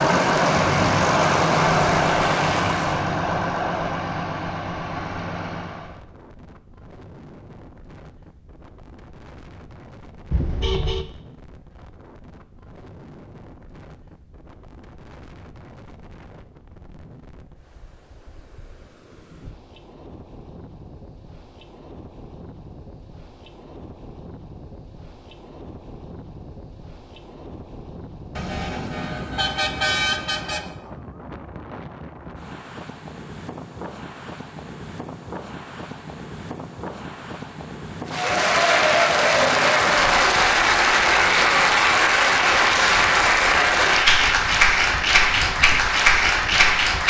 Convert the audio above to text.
(no speech)